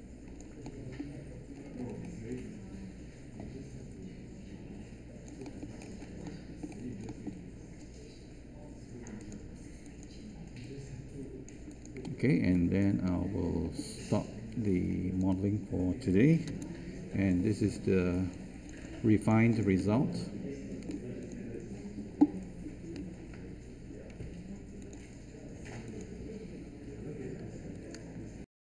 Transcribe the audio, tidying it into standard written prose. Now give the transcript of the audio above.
Okay, and then I will stop the modeling for today, and this is the refined result.